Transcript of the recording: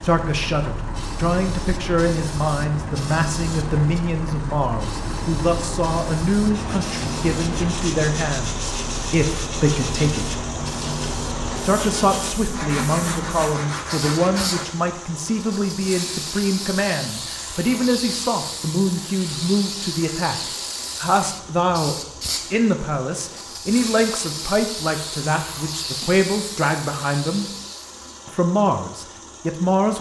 Sarka shuddered, trying to picture in his mind the massing of the minions of Mars, who thus saw a new country given into their hands, if they could take it. Sarka sought swiftly among the columns for the one which might conceivably be in supreme command, but even as he sought, the moon-cubes moved to the attack. Hast thou, in the palace, any lengths of pipe like to that which the Quabos drag behind them? From Mars, yet Mars